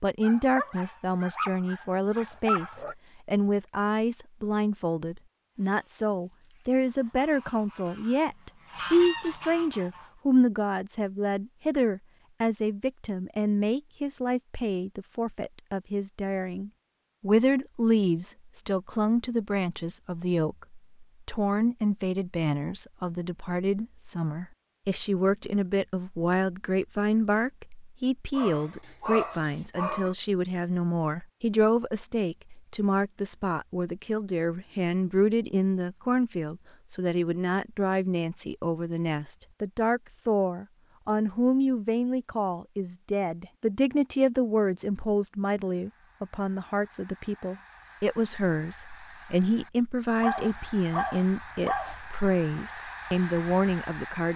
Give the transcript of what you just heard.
but in darkness thou must journey for a little space, and with eyes blindfolded. Not so. There is a better counsel yet. Seize the stranger whom the gods have led hither as a victim, and make his life pay the forfeit of his daring." Withered leaves still clung to the branches of the oak, torn and faded banners of the departed summer. If she worked in a bit of wild grapevine bark, he peeled grapevines until she would have no more. He drove a stake to mark the spot where the killdeer hen brooded in the cornfield, so that he would not drive Nancy over the nest. "The dark Thor, on whom you vainly call, is dead." The dignity of the words imposed mightily upon the hearts of the people. It was hers, and he improvised a paean in its praise. Came the warning of the cardinal.